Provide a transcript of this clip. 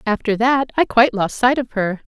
After that, I quite lost sight of her.